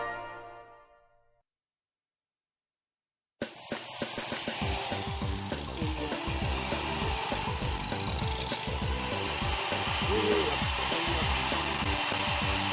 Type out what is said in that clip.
(no speech)